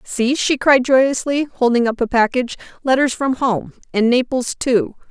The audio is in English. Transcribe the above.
"See," she cried joyously, holding up a package. "Letters from home. And Naples, too.